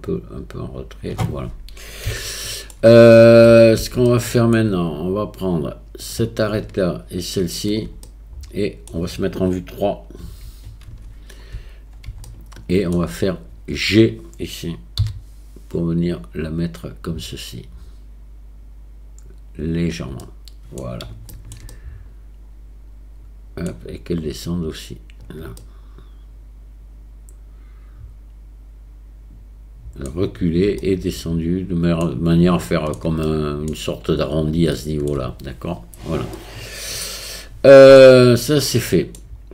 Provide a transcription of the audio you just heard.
un peu en retrait, voilà. Ce qu'on va faire maintenant, on va prendre cette arête là et celle-ci et on va se mettre en vue 3 et on va faire G ici pour venir la mettre comme ceci, légèrement, voilà. Hop, et qu'elle descende aussi là. Reculer et descendu de manière à faire comme une sorte d'arrondi à ce niveau là, d'accord, voilà. Ça c'est fait.